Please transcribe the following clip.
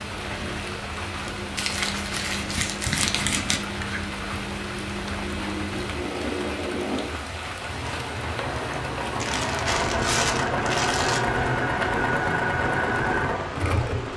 (no speech)